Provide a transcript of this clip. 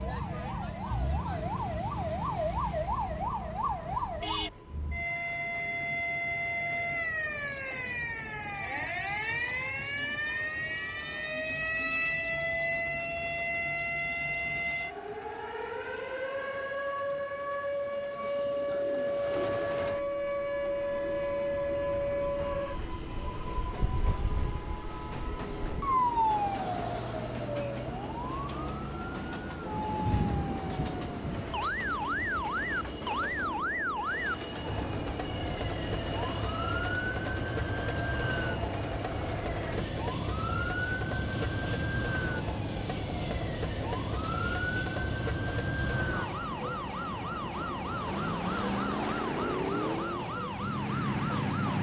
(no speech)